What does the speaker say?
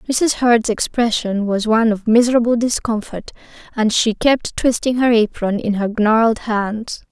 Mrs. Hurd's expression was one of miserable discomfort, and she kept twisting her apron in her gnarled hands.